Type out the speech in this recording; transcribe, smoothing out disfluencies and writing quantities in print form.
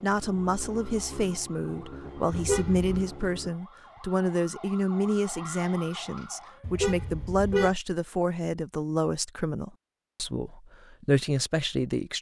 Not a muscle of his face moved while he submitted his person to one of those ignominious examinations which make the blood rush to the forehead of the lowest criminal. Noting especially the